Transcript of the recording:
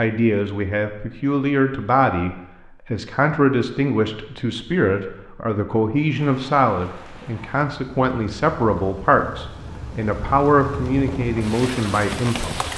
ideas we have peculiar to body, as contradistinguished to spirit, are the cohesion of solid and consequently separable parts, and a power of communicating motion by impulse.